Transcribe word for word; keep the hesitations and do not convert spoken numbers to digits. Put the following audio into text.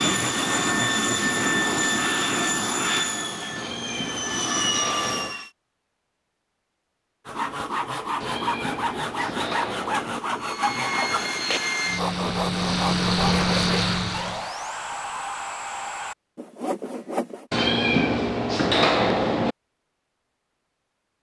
(no speech)